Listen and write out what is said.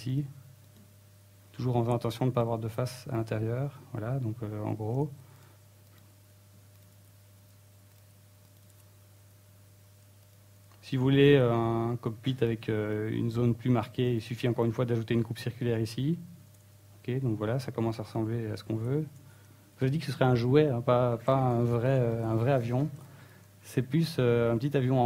ici. Toujours en faisant attention de ne pas avoir de face à l'intérieur. Voilà, donc en gros. Si vous voulez un cockpit avec une zone plus marquée, il suffit encore une fois d'ajouter une coupe circulaire ici. Okay, donc voilà, ça commence à ressembler à ce qu'on veut. Je dis que ce serait un jouet, hein, pas un vrai avion. C'est plus un petit avion en